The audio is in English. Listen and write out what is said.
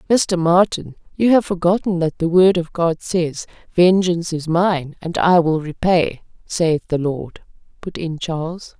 Mr. Martin, you have forgotten that the word of God says, 'Vengeance is mine, and I will repay, saith the Lord,'" put in Charles.